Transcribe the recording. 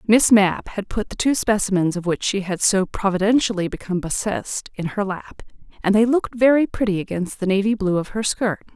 Miss Mapp had put the 2 specimens of which she had so providentially become possessed in her lap, and they looked very pretty against the navy blue of her skirt.